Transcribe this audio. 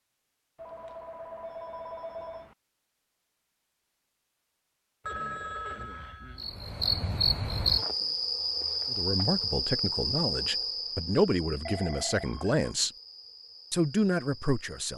The remarkable technical knowledge, but nobody would have given him a second glance. So do not reproach yourself.